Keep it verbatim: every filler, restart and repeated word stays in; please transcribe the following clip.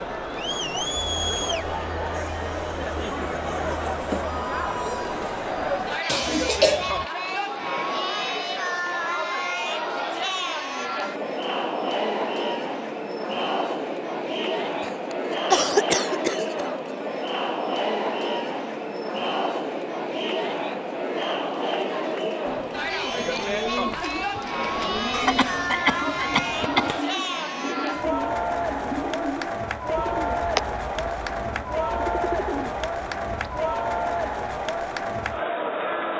(no speech)